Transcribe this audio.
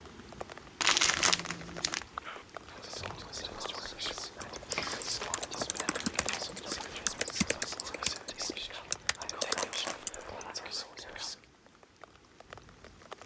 (no speech)